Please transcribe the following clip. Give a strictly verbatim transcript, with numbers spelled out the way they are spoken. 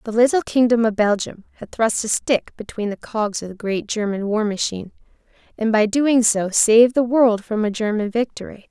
The little kingdom of Belgium had thrust a stick between the cogs of the great German war machine, and by doing so saved the world from a German victory.